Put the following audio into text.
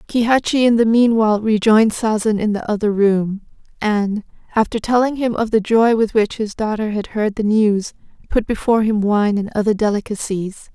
Kihachi in the meanwhile rejoined Sazan in the other room, and, after telling him of the joy with which his daughter had heard the news, put before him wine and other delicacies.